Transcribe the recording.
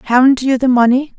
Haven't you the money?